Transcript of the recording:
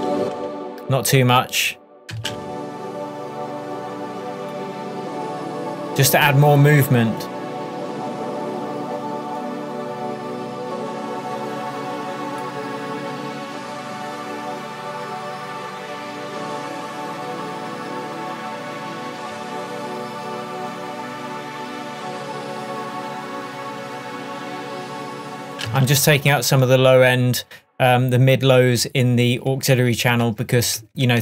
Not too much. Just to add more movement. I'm just taking out some of the low end, the mid lows in the auxiliary channel because, you know,